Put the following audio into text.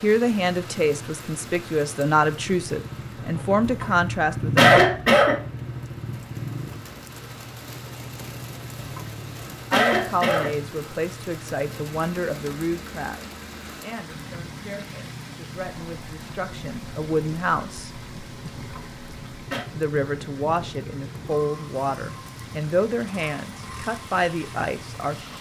Here the hand of taste was conspicuous though not obtrusive, and formed a contrast with the iron colonnades were placed to excite the wonder of the rude crowd, and a stone staircase to threaten with destruction a wooden house. The river to wash it in the cold water, and though their hands, cut by the ice, are